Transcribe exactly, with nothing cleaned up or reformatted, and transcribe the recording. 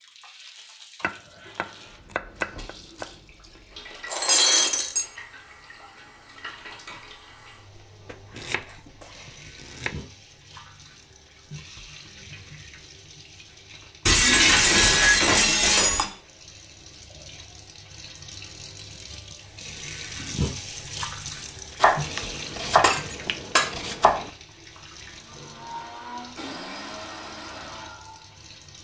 (no speech)